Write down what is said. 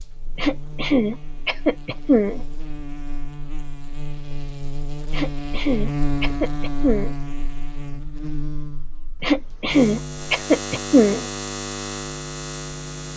(no speech)